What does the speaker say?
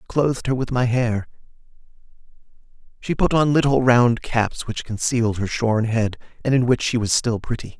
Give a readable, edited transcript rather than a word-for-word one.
clothed her with my hair. She put on little round caps which concealed her shorn head, and in which she was still pretty.